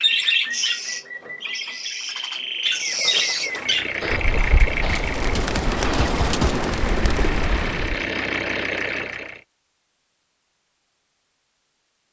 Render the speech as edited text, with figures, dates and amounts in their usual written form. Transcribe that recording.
(no speech)